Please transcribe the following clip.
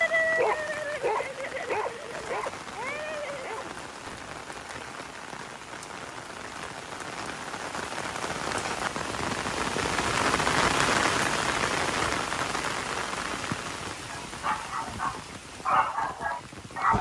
(no speech)